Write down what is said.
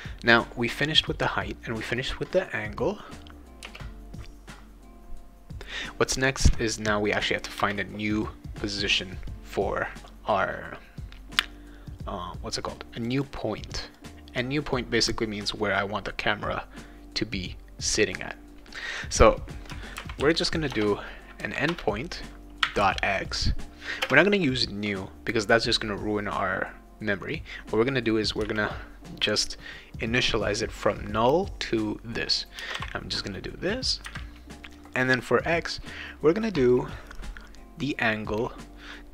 Now we finished with the height and we finished with the angle. What's next is now we actually have to find a new position for our a new point. And new point basically means where I want the camera to be sitting at. So we're just gonna do an endpoint dot x. We're not gonna use new because that's just gonna ruin our memory. What we're gonna do is we're gonna just initialize it from null to this. I'm just gonna do this, and then for x we're gonna do the angle